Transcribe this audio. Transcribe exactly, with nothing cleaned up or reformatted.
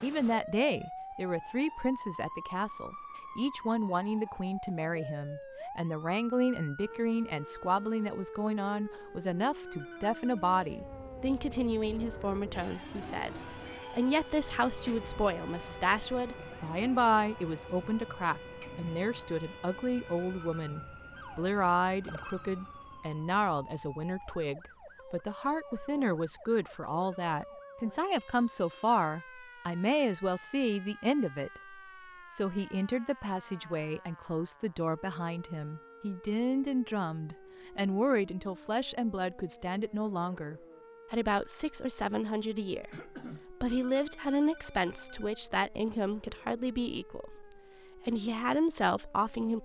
Even that day, there were three princes at the castle, each one wanting the queen to marry him, and the wrangling and bickering and squabbling that was going on was enough to deafen a body. Then, continuing his former tone, he said, "And yet this house you would spoil, Missus Dashwood." By and by it was opened a crack, and there stood an ugly old woman, blear-eyed and crooked, and gnarled as a winter twig. But the heart within her was good for all that. "Since I have come so far, I may as well see the end of it." So he entered the passageway and closed the door behind him. He dinned and drummed and worried until flesh and blood could stand it no longer. At about six or seven hundred a year, but he lived at an expense to which that income could hardly be equal, and he had himself often